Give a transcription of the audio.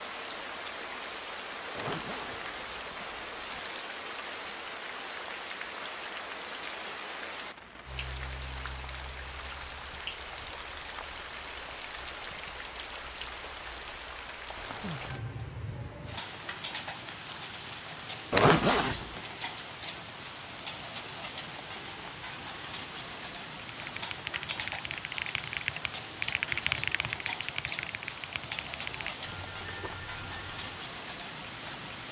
(no speech)